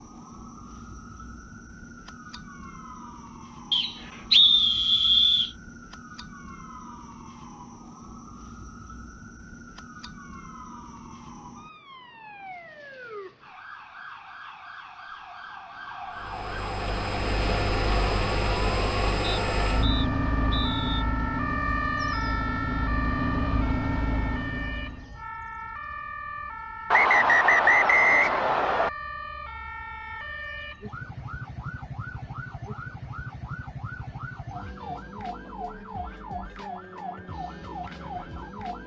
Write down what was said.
(no speech)